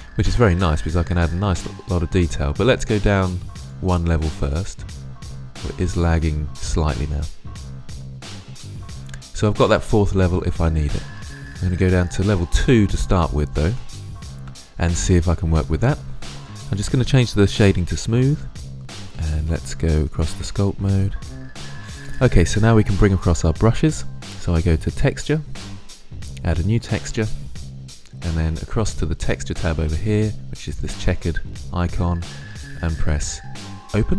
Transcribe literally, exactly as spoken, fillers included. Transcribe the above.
which is very nice because I can add a nice lot of detail. But let's go down one level first. It is lagging slightly now. So I've got that fourth level if I need it. I'm going to go down to level two to start with though, and see if I can work with that. I'm just going to change the shading to smooth, and let's go across the sculpt mode. Okay, so now we can bring across our brushes. So I go to texture, add a new texture, and then across to the texture tab over here, which is this checkered icon, and press open.